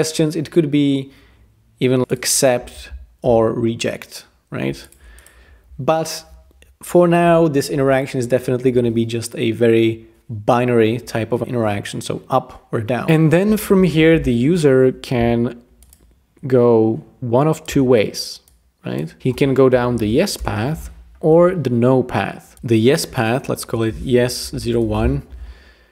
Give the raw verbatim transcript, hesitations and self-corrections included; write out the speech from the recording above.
questions. It could be even accept or reject, right? But for now, this interaction is definitely going to be just a very binary type of interaction, so up or down. And then from here, the user can go one of two ways, right? He can go down the yes path or the no path. The yes path, let's call it yes zero one,